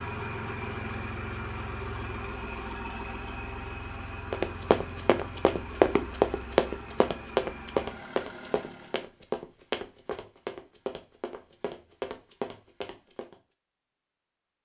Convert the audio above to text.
(no speech)